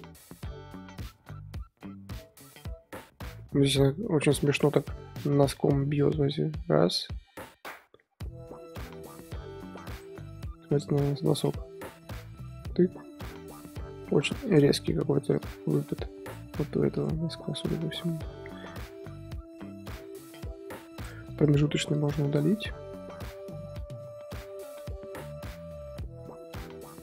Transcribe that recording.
Здесь очень смешно так носком бьет. Раз. Давайте носок. Тык. Очень резкий какой-то выпад вот у этого носка, судя по всему. Промежуточный можно удалить.